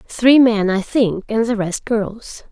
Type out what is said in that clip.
3 men, I think, and the rest girls.